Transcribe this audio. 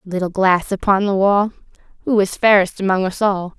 little glass upon the wall, who is fairest among us all?